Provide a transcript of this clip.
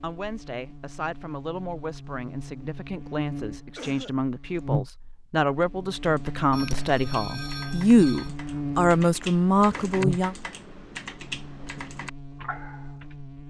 On Wednesday, aside from a little more whispering and significant glances exchanged among the pupils, not a ripple disturbed the calm of the study hall. You are a most remarkable young...